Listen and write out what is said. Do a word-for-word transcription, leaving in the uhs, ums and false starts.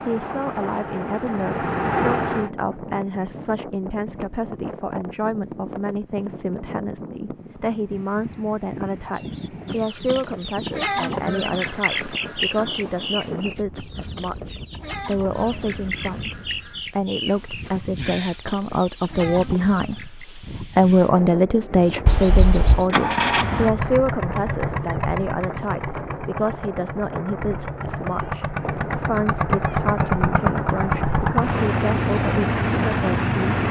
He's so alive in every nerve, so keyed up, and has such intense capacity for enjoyment of many things simultaneously, that he demands more than other types. He has fewer complexes than any other type, because he does not inhibit as much. They were all facing front, and it looked as if they had come out of the wall behind, and were on the little stage facing the audience. He has fewer complexes than any other type, because he does not inhibit as much. Finds it hard to maintain a grudge, because he gets over it just as he